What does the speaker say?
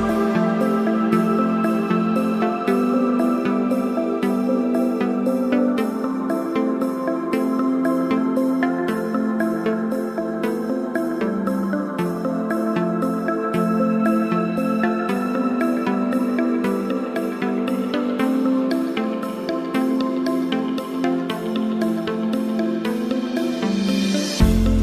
(no speech)